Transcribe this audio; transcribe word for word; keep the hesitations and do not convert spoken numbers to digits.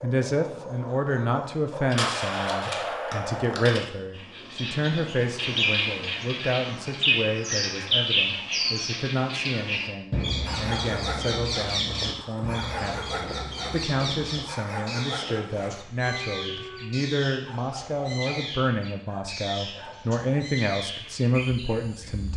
And as if in order not to offend someone and to get rid of her, she turned her face to the window, looked out in such a way that it was evident that she could not see anything, and again settled down in her former attitude. The Countess and Sonia understood that, naturally, neither Moscow nor the burning of Moscow, nor anything else could seem of importance to